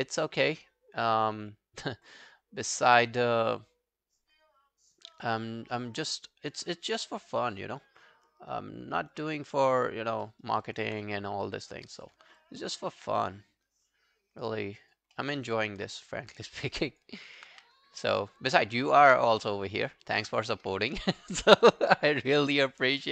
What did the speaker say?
it's okay. Beside I'm just it's just for fun, you know. I'm not doing for, you know, marketing and all these things. So it's just for fun. Really, I'm enjoying this, frankly speaking. So, besides, you are also over here. Thanks for supporting. So I really appreciate